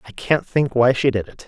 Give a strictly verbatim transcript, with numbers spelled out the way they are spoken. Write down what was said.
I can't think why she did it.